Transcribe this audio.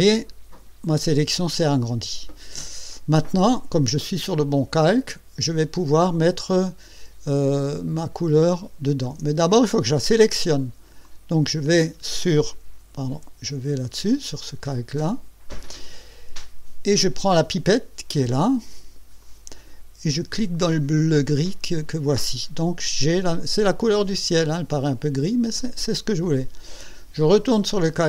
Et ma sélection s'est agrandie. Maintenant, comme je suis sur le bon calque, je vais pouvoir mettre ma couleur dedans. Mais d'abord, il faut que je la sélectionne. Donc je vais là-dessus, sur ce calque-là, et je prends la pipette qui est là, et je clique dans le gris que voici. Donc c'est la couleur du ciel, hein, elle paraît un peu gris, mais c'est ce que je voulais. Je retourne sur le calque